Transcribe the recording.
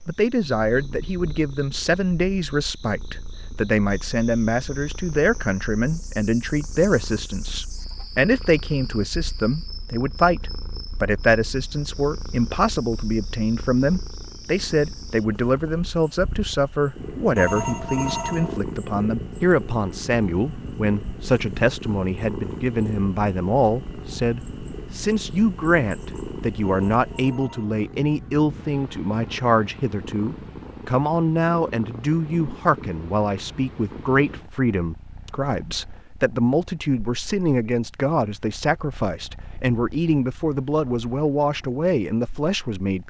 But they desired that he would give them 7 days' respite, that they might send ambassadors to their countrymen and entreat their assistance. And if they came to assist them, they would fight. But if that assistance were impossible to be obtained from them, they said they would deliver themselves up to suffer whatever he pleased to inflict upon them. Hereupon Samuel, when such a testimony had been given him by them all, said, "Since you grant that you are not able to lay any ill thing to my charge hitherto, come on now, and do you hearken while I speak with great freedom." Scribes, that the multitude were sinning against God as they sacrificed, and were eating before the blood was well washed away, and the flesh was made